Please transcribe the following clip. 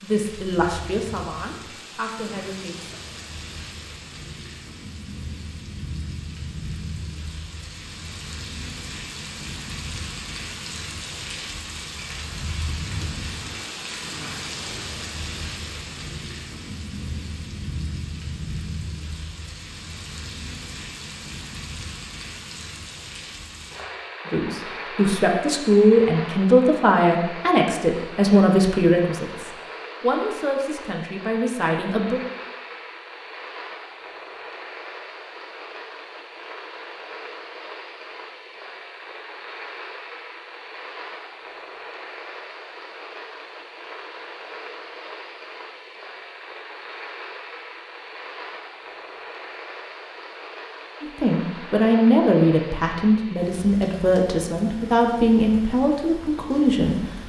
this illustrious savant after having made such. Bruce, who swept the school and kindled the fire, annexed it as one of his prerequisites. One who serves his country by reciting a book. But I never read a patent medicine advertisement without being impelled to the conclusion